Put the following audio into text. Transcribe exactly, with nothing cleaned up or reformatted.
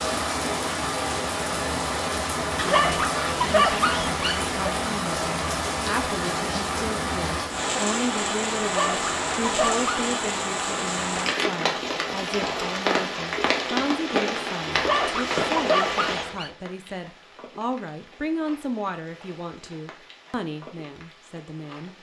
Only the reader was who chose the adventure to be on that side, as if all nothing. Phronsie gave a sign, which so lifted his heart that he said, "All right, bring on some water if you want to." "Honey, ma'am," said the man.